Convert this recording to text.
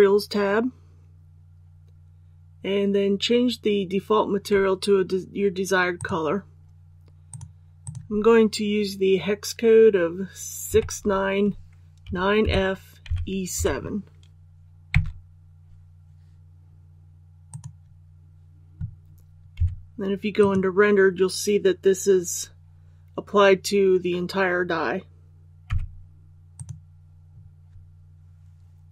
Materials tab, and then change the default material to your desired color. I'm going to use the hex code of 699FE7. Then if you go into rendered, you'll see that this is applied to the entire die.